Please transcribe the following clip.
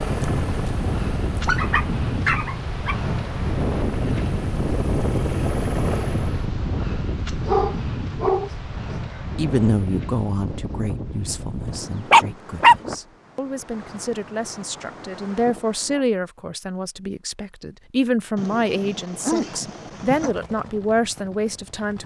Even though you go on to great usefulness and great goodness. Always been considered less instructed, and therefore sillier, of course, than was to be expected, even from my age and sex. Then will it not be worse than a waste of time to